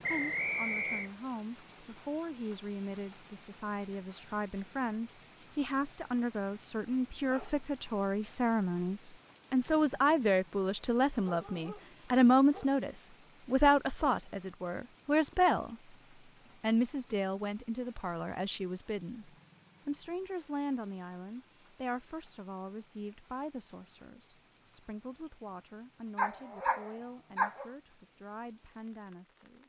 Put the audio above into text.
Hence, on returning home, before he is readmitted to the society of his tribe and friends, he has to undergo certain purificatory ceremonies. And so was I very foolish to let him love me, at a moment's notice, without a thought, as it were. Where's Belle?" And Mrs. Dale went into the parlour as she was bidden. When strangers land on the islands, they are first of all received by the sorcerers, sprinkled with water, anointed with oil, and girt with dried pandanus leaves.